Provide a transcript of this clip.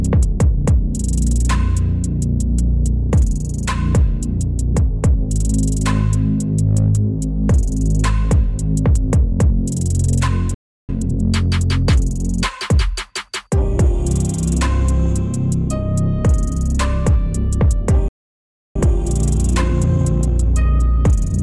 (no speech)